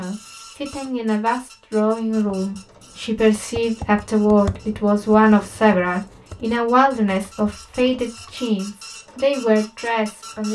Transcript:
sitting in a vast drawing room. She perceived afterward it was one of several, in a wilderness of faded chintz. They were dressed